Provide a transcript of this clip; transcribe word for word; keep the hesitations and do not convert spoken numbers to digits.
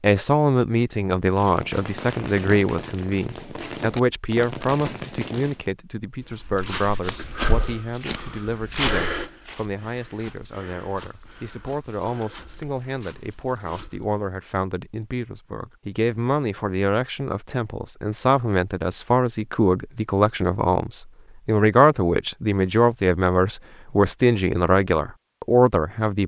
A solemn meeting of the Lodge of the Second Degree was convened, at which Pierre promised to communicate to the Petersburg Brothers what he had to deliver to them from the highest leaders of their order. He supported almost single-handed a poorhouse the order had founded in Petersburg. He gave money for the erection of temples and supplemented as far as he could the collection of alms, in regard to which the majority of members were stingy and irregular. The order have the